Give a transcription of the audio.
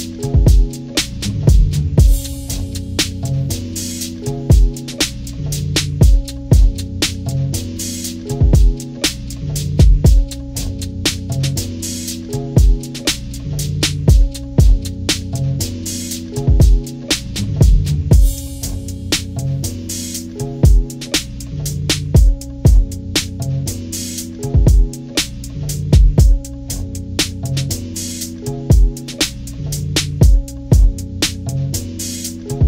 (no speech)